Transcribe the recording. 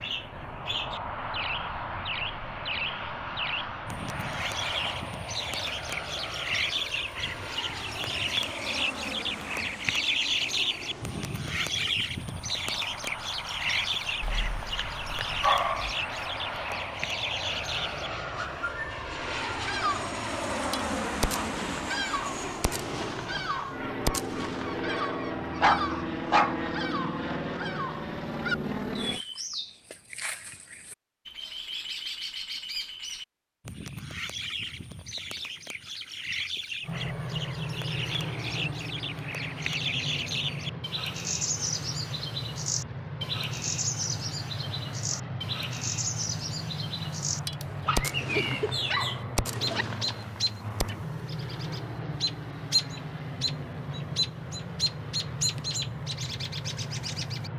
(no speech)